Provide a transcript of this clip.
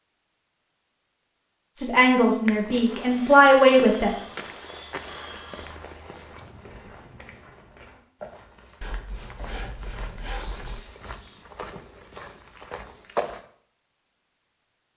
of angles in their beak and fly away with them.